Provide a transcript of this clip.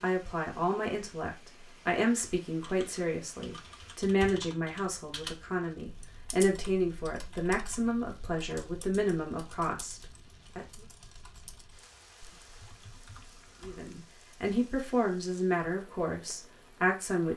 I apply all my intellect, I am speaking quite seriously, to managing my household with economy, and obtaining for it the maximum of pleasure with the minimum of cost. And he performs as a matter of course acts on which